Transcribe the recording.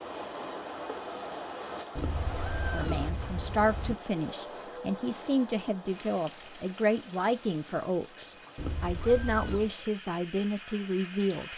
man from start to finish, and he seemed to have developed a great liking for oaks. I did not wish his identity revealed,